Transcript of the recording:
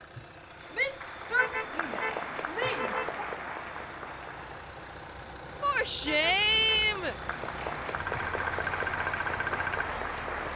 Mr. Venus, please. For shame!